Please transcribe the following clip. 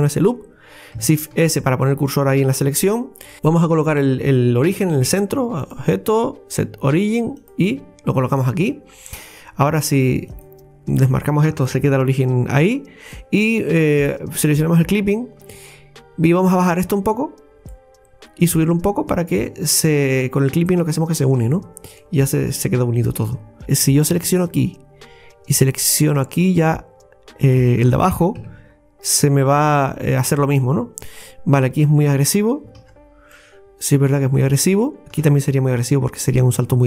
ese loop. Shift S para poner el cursor ahí en la selección. Vamos a colocar el origen en el centro, objeto, set origin y lo colocamos aquí. Ahora si desmarcamos esto se queda el origen ahí y seleccionamos el clipping y vamos a bajar esto un poco y subirlo un poco para que con el clipping lo que hacemos es que se une, ¿no? Y ya se queda unido todo. Si yo selecciono aquí y selecciono aquí ya el de abajo, se me va a hacer lo mismo, ¿no? Vale, aquí es muy agresivo. Sí, es verdad que es muy agresivo. Aquí también sería muy agresivo porque sería un salto muy